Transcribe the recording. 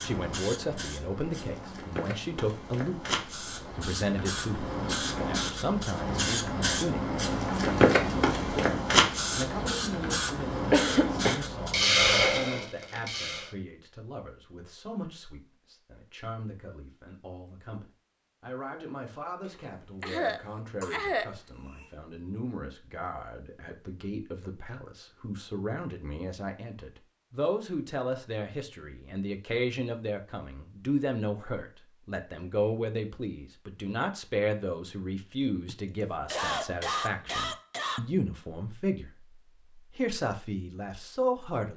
She went towards Safie and opened the case, from whence she took a lute, and presented it to him. After some time, he began tuning it. In a couple of minutes later, he saw the performance that absinthe creates to lovers with so much sweetness that it charmed the Caliph and all the company. I arrived at my father's capital, where, contrary to custom, I found a numerous guard at the gate of the palace, who surrounded me as I entered. Those who tell us their history and the occasion of their coming do them no hurt. Let them go where they please, but do not spare those who refuse to give us that satisfaction. Uniform figure. Here Safie laughed so heartily